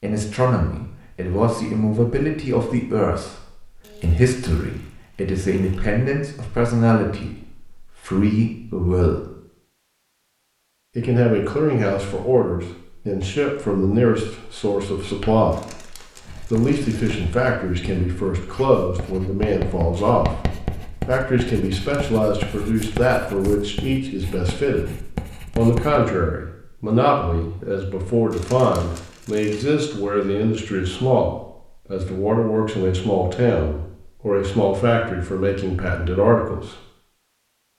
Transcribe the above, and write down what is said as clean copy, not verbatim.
In astronomy, it was the immovability of the Earth. In history, it is the independence of personality, free will. It can have a clearinghouse for orders, then ship from the nearest source of supply. The least efficient factories can be first closed when demand falls off. Factories can be specialized to produce that for which each is best fitted. On the contrary, monopoly, as before defined, may exist where the industry is small, as the waterworks in a small town, or a small factory for making patented articles.